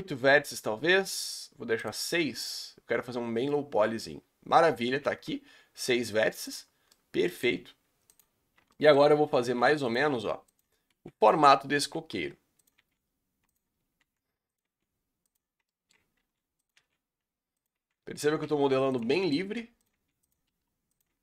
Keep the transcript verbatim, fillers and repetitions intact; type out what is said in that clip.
oito vértices, talvez. Vou deixar seis. Eu quero fazer um main low polyzinho. Maravilha, tá aqui. seis vértices. Perfeito. E agora eu vou fazer mais ou menos, ó, o formato desse coqueiro. Perceba que eu estou modelando bem livre.